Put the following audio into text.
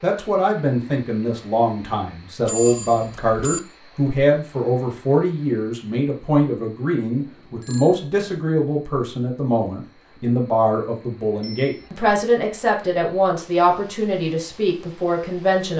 That's what I've been thinking this long time, said old Bob Carter, who had for over 40 years made a point of agreeing with the most disagreeable person at the moment in the bar of the Bull and Gate. The president accepted at once the opportunity to speak before a convention